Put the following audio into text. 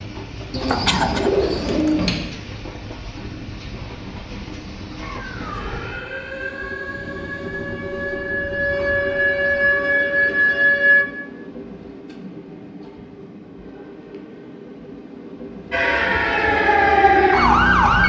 (no speech)